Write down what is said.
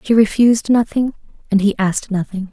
He refused nothing, and he asked nothing.